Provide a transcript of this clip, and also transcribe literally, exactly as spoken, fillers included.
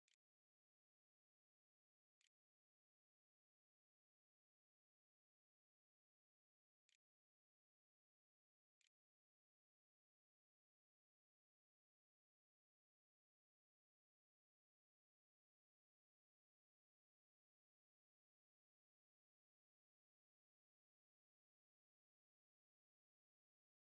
(no speech)